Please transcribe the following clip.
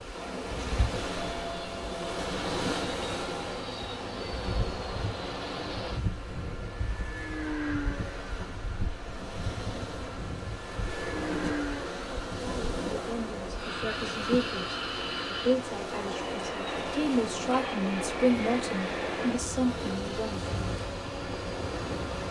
Feels like Irish water, clean or striking in spring and autumn, and the something wrong.